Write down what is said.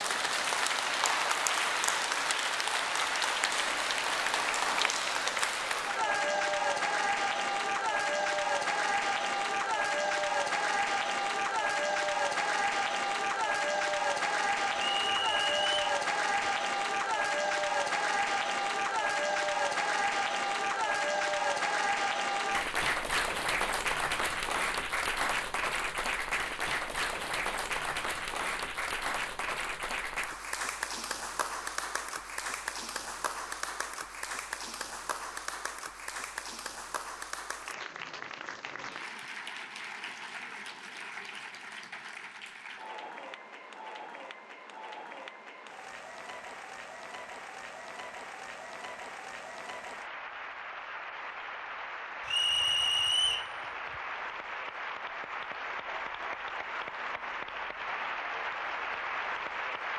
(no speech)